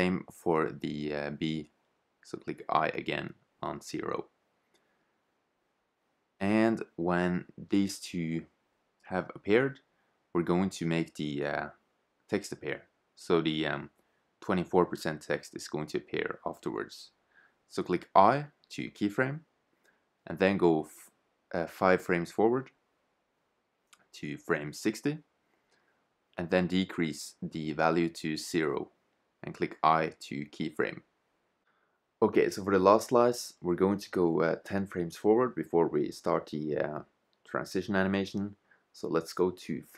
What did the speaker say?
Same for the B, so click I again on 0. And when these two have appeared, we're going to make the text appear. So the 24% text is going to appear afterwards. So click I to keyframe, and then go 5 frames forward to frame 60, and then decrease the value to 0, and click I to keyframe. Okay, so for the last slice, we're going to go 10 frames forward before we start the transition animation. So let's go to